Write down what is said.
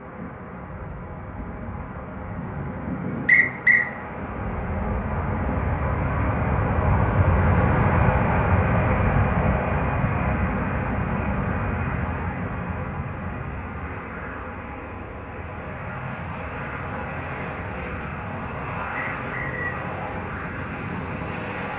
(no speech)